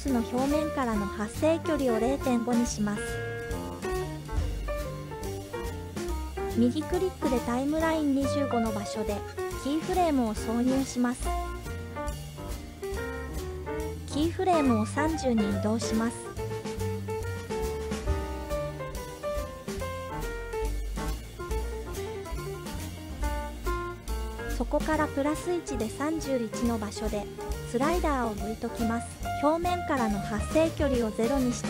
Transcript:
の表面からの発生距離を 0.5 にします。右クリックでタイムライン25の場所でキーフレームを挿入します。キーフレームを30に移動します。そこからプラス1で31の場所でスライダーを置いときます。表面からの発生距離を0にして